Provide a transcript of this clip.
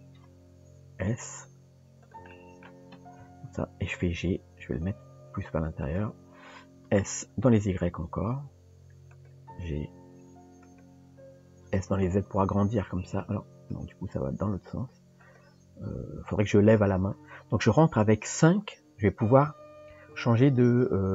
S. Ça, et je fais G, je vais le mettre plus vers l'intérieur. S dans les Y encore. G. S dans les Z pour agrandir comme ça. Alors, non, du coup, ça va dans l'autre sens. Faudrait que je lève à la main. Donc, je rentre avec 5. Je vais pouvoir changer de